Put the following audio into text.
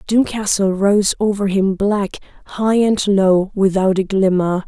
Doomcastle rose over him black, high and low, without a glimmer.